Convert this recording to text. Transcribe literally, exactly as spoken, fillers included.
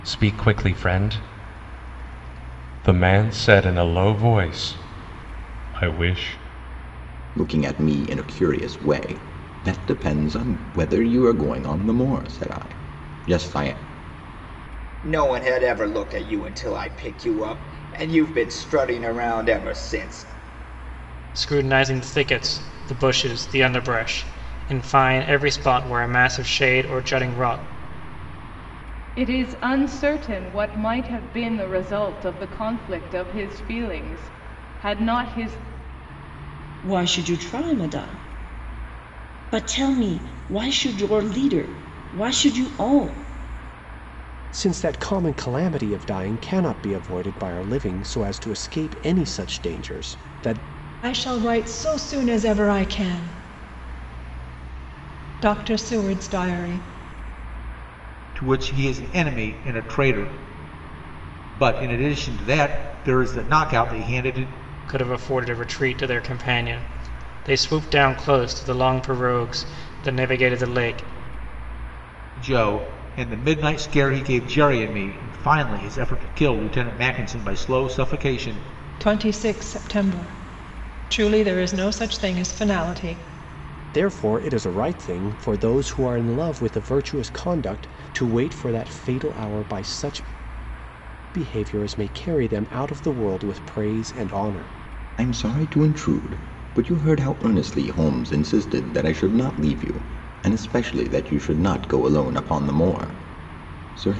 Speak quickly, friend." The man said in a low voice, "I wish." Looking at me in a curious way, "That depends on whether you are going on the moor," said I. "Yes, I am." "No one had ever looked at you until I picked you up, and you've been strutting around ever since." Scrutinizing the thickets, the bushes, the underbrush, in fine every spot where a mass of shade or jutting rock. It is uncertain what might have been the result of the conflict of his feelings, had not his... "Why should you try, madame? But tell me, why should your leader, why should you all?" "Since that common calamity of dying cannot be avoided by our living so as to escape any such dangers, that..." "I shall write so soon as ever I can." Doctor Seward's diary. To which he is an enemy and a traitor. But in addition to that, there is the knockout they handed it. Could have afforded a retreat to their companion. They swooped down close to the long pirogues that navigated the lake. Joe, and the midnight scare he gave Jerry and me, and finally his effort to kill Lieutenant Mackinson by slow suffocation. twenty-sixth September. Truly there is no such thing as finality. Therefore it is a right thing for those who are in love with a virtuous conduct to wait for that fatal hour by such behavior as may carry them out of the world with praise and honor. I'm sorry to intrude, but you heard how earnestly Holmes insisted that I should not leave you, and especially that you should not go alone upon the moor. Sir